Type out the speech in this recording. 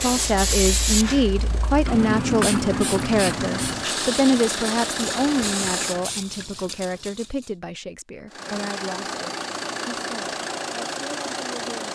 Falstaff is, indeed, quite a natural and typical character, but then it is perhaps the only natural and typical character depicted by Shakespeare. And I've lost it.